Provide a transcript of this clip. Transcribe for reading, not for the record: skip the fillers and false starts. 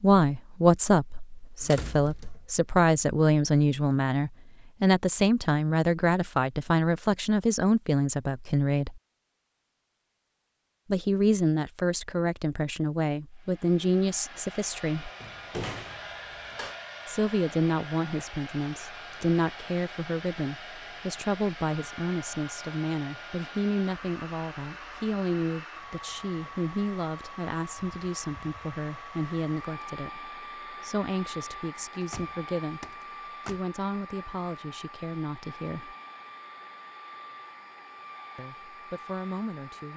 "Why, what's up?" said Philip, surprised at William's unusual manner, and at the same time rather gratified to find a reflection of his own feelings about Kinraid. But he reasoned that first correct impression away with ingenious sophistry. Sylvia did not want his penitence, did not care for her ribbon, was troubled by his earnestness of manner, but he knew nothing of all that. He only knew that she, whom he loved, had asked him to do something for her, and he had neglected it. So anxious to be excused and forgiven, he went on with the apology she cared not to hear. But for a moment or two